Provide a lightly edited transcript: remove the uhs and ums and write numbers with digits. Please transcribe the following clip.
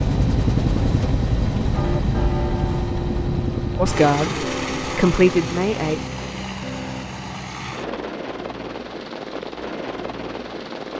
Coast Guard, completed May 8,